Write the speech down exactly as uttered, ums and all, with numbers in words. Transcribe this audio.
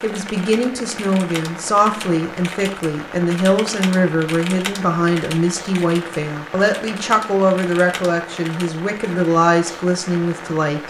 It was beginning to snow again, softly and thickly, and the hills and river were hidden behind a misty white veil. I let Lee chuckle over the recollection, his wicked little eyes glistening with delight.